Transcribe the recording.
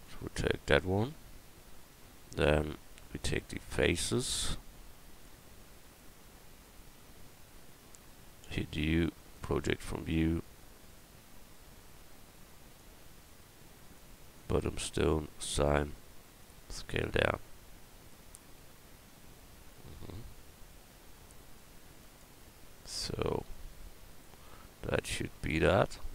So we take that one. Then we take the faces. Hit U, project from view. Bottom stone, sign, scale down. So that should be that.